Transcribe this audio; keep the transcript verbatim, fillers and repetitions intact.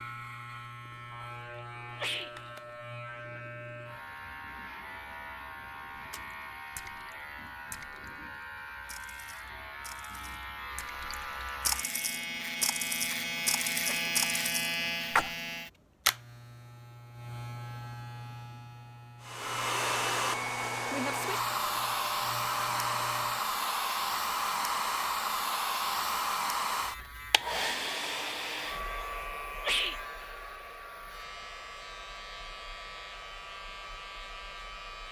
(no speech)